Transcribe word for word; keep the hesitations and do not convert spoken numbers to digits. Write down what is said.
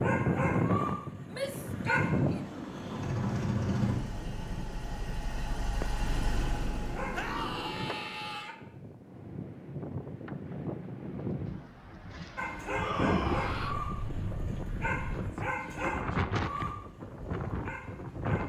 (no speech)